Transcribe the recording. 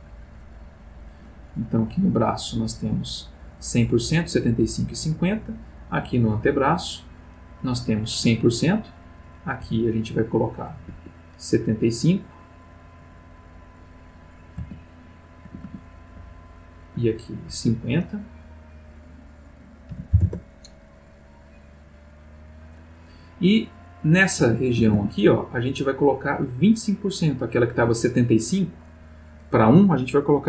Então, aqui no braço nós temos 100%, 75,50. Aqui no antebraço nós temos 100%. Aqui a gente vai colocar 75%. E aqui 50%. E nessa região aqui, ó, a gente vai colocar 25%. Aquela que estava 75 para 1, a gente vai colocar